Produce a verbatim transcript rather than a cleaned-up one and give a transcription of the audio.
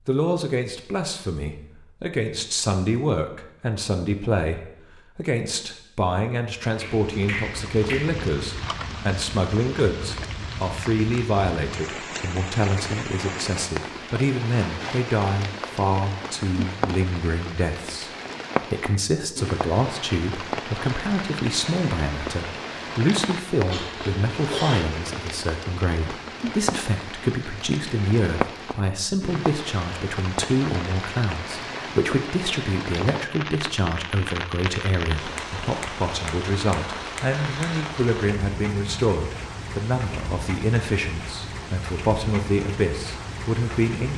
The laws against blasphemy, against Sunday work and Sunday play, against buying and transporting intoxicating liquors and smuggling goods are freely violated. The mortality is excessive, but even then they die far too lingering deaths. It consists of a glass tube of comparatively small diameter, loosely filled with metal filings of a certain grade. This effect could be produced in the earth by a simple discharge between two or more clouds, which would distribute the electrical discharge over a greater area. A hot bottom would result, and when equilibrium had been restored, the number of the inefficients at the bottom of the abyss would have been